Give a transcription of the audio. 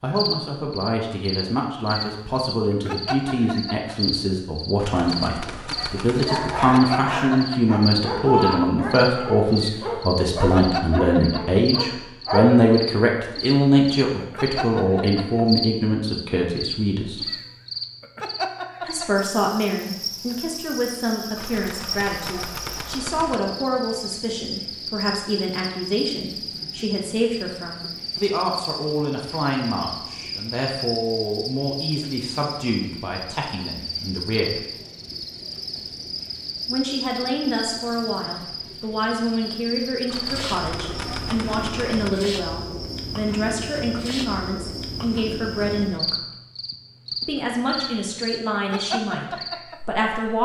I hold myself obliged to give as much life as possible into the beauties and excellences of what I write, because it has become fashion and humour most applauded among the first authors of this polite and learned age, when they would correct the ill nature of critical or inform the ignorance of courteous readers. Hesper sought Mary, and kissed her with some appearance of gratitude. She saw what a horrible suspicion, perhaps even accusation, she had saved her from. The arts are all in a flying march, and therefore more easily subdued by attacking them in the rear. When she had lain thus for a while, the wise woman carried her into her cottage, and washed her in the little well, then dressed her in clean garments, and gave her bread and milk, keeping as much in a straight line as she might. But after